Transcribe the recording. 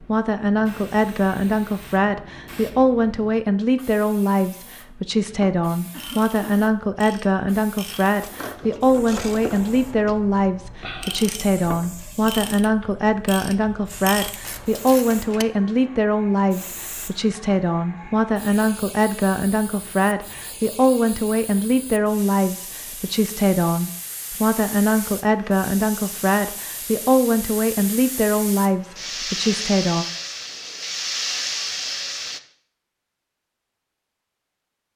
Mother and Uncle Edgar and Uncle Fred, they all went away and lived their own lives, but she stayed on. Mother and Uncle Edgar and Uncle Fred, they all went away and lived their own lives, but she stayed on. Mother and Uncle Edgar and Uncle Fred, they all went away and lived their own lives, but she stayed on. Mother and Uncle Edgar and Uncle Fred, they all went away and lived their own lives, but she stayed on. Mother and Uncle Edgar and Uncle Fred, they all went away and lived their own lives, but she stayed on.